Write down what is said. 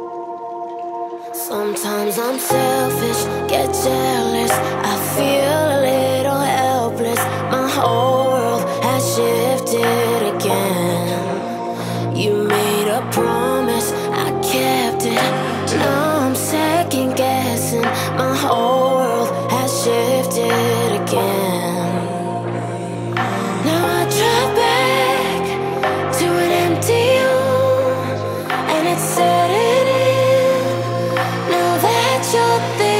Sometimes I'm selfish, get jealous, I feel a little helpless. My whole world has shifted again. You made a promise, I kept it. Now I'm second guessing. My whole world has shifted again. Now I drive back to an empty home, and it's setting in. Now that you're there,